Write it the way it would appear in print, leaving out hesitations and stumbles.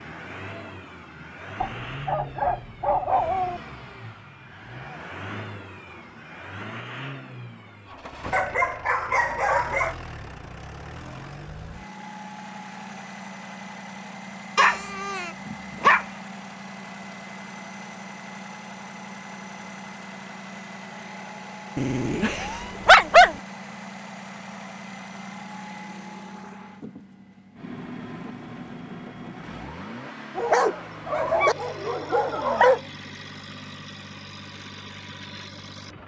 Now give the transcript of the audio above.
(no speech)